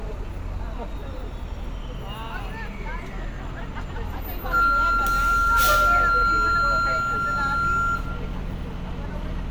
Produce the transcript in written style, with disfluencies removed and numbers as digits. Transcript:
(no speech)